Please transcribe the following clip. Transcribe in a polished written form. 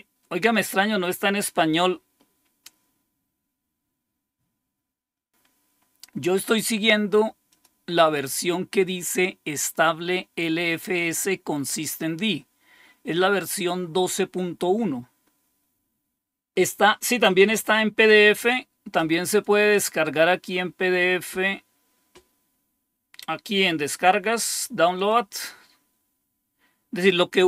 Oiga, me extraño, no está en español. Yo estoy siguiendo la versión que dice estable LFS Consistent D. Es la versión 12.1. Sí, también está en PDF. También se puede descargar aquí en PDF. Aquí en descargas, download. Es decir, lo que